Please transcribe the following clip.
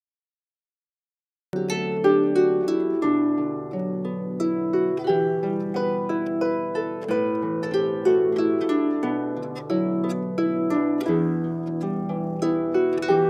(no speech)